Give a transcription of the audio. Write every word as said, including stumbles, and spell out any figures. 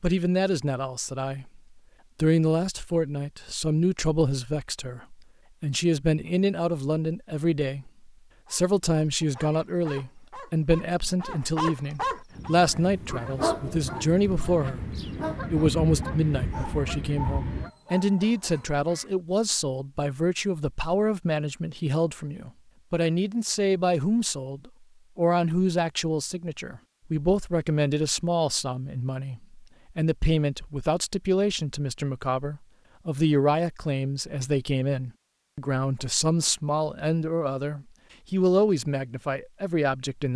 But even that is not all, said I. During the last fortnight, some new trouble has vexed her, and she has been in and out of London every day. Several times she has gone out early, and been absent until evening. Last night, Traddles, with this journey before her, it was almost midnight before she came home. And indeed, said Traddles, it was sold by virtue of the power of management he held from you. But I needn't say by whom sold, or on whose actual signature. We both recommended a small sum in money, and the payment, without stipulation to Mister Micawber, of the Uriah claims as they came in. Ground to some small end or other, he will always magnify every object in